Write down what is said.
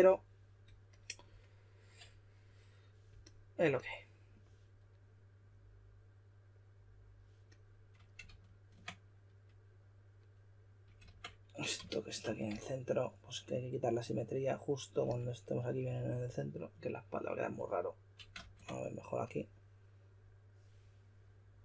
Pero es lo que es. Esto que está aquí en el centro, pues que hay que quitar la simetría justo cuando estemos aquí bien en el centro, que la espalda va a quedar muy raro. A ver, mejor aquí.